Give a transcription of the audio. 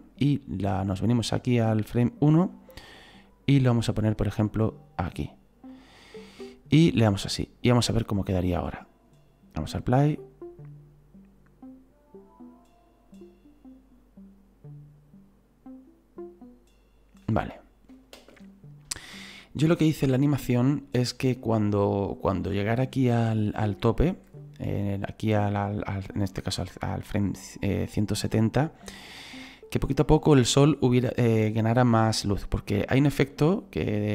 y nos venimos aquí al frame 1 y lo vamos a poner, por ejemplo, aquí. Y le damos así. Y vamos a ver cómo quedaría ahora. Vamos a Apply. Vale. Yo lo que hice en la animación es que cuando llegara aquí al tope, aquí en este caso al frame 170, que poquito a poco el sol ganara más luz, porque hay un efecto que